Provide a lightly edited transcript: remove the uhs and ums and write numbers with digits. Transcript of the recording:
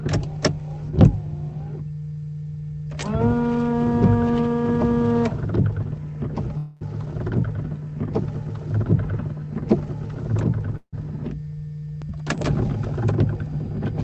(no speech)